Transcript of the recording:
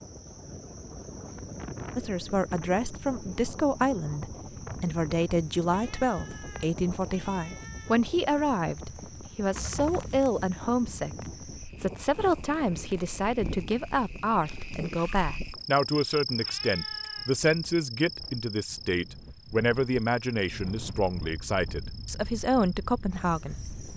The letters were addressed from Disko Island, and were dated July 12, 1845. When he arrived he was so ill and homesick that several times he decided to give up art and go back. Now, to a certain extent, the senses get into this state whenever the imagination is strongly excited. Of his own to Copenhagen.